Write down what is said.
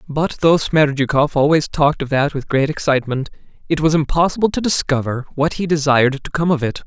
But though Smerdjakov always talked of that with great excitement, it was impossible to discover what he desired to come of it.